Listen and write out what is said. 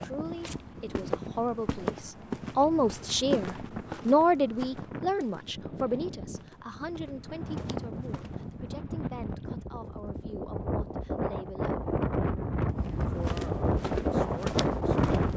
Truly, it was a horrible place, almost sheer. Nor did we learn much, for beneath us, 120 feet or more, the projecting bend cut off our view of what lay below. For our exploratory expedition,